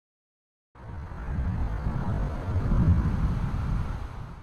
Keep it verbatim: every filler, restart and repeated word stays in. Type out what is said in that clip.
(no speech)